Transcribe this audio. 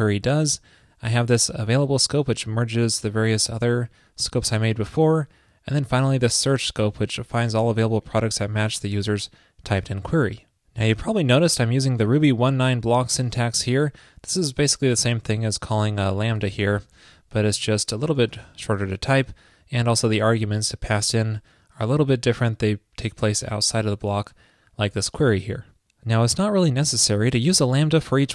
query does. I have this available scope, which merges the various other scopes I made before. And then finally, the search scope, which finds all available products that match the user's typed in query. Now you probably noticed I'm using the Ruby 1.9 block syntax here. This is basically the same thing as calling a lambda here, but it's just a little bit shorter to type, and also the arguments passed in are a little bit different. They take place outside of the block, like this query here. Now it's not really necessary to use a lambda for each